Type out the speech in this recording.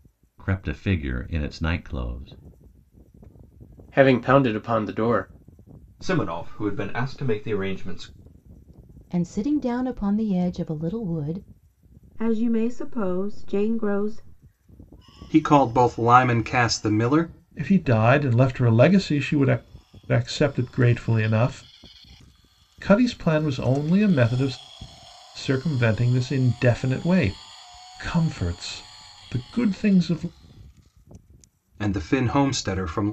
crept a figure in its night clothes. Having pounded upon the door, Simonov, who had been asked to make the arrangements, and sitting down upon the edge of a little wood, as you may suppose, Jane grows. He called both Lyman Cass the miller. If he died and left her a legacy, she would accept it gratefully enough. Cuddy's plan was only a method of circumventing this indefinite wait. Comforts, the good things of... And the Finn homesteader from